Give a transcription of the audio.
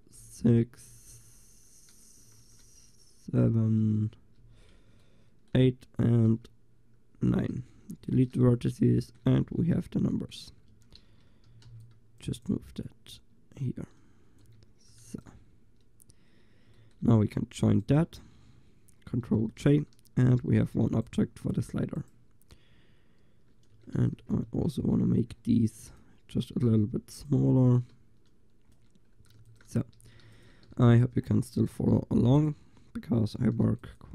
6, 7, 8 and 9. Delete the vertices and we have the numbers. Just move that here. So now we can join that. Control J, and we have one object for the slider. And I also want to make these just a little bit smaller. So I hope you can still follow along, because I work